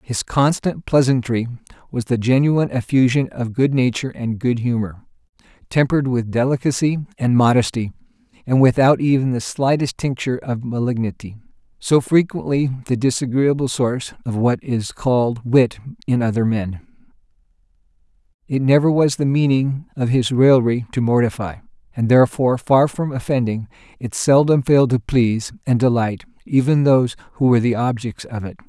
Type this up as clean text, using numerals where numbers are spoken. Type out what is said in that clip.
His constant pleasantry was the genuine effusion of good nature and good humor, tempered with delicacy and modesty, and without even the slightest tincture of malignity. So frequently the disagreeable source of what is called wit in other men. It never was the meaning of his raillery to mortify, and therefore, far from offending, it seldom failed to please and delight even those who were the objects of it.